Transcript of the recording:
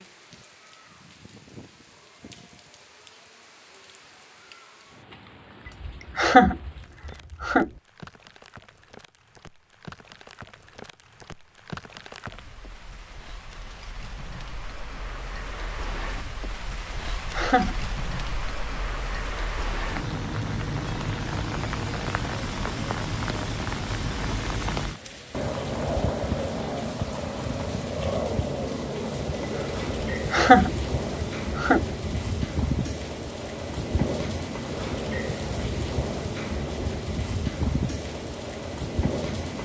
(no speech)